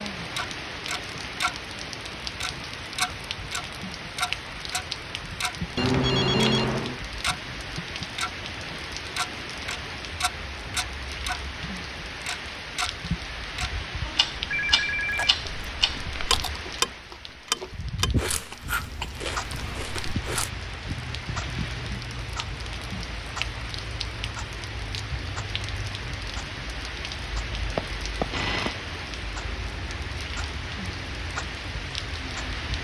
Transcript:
(no speech)